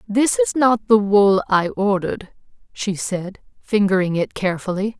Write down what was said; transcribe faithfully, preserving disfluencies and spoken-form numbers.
"This is not the wool I ordered," she said, fingering it carefully.